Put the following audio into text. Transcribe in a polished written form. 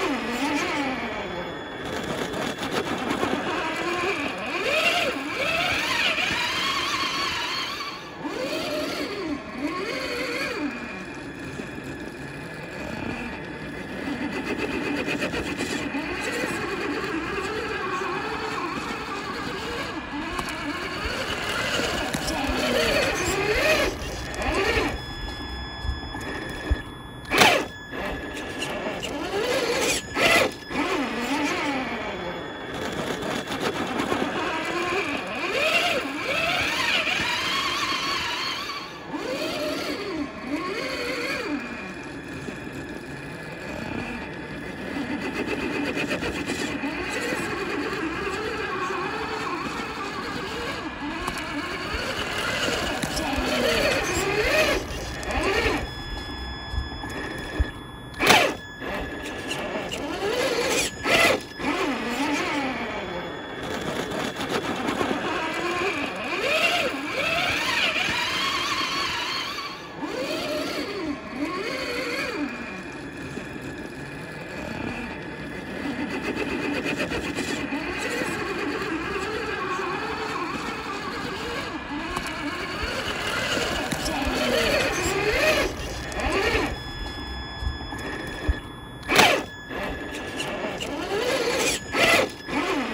(no speech)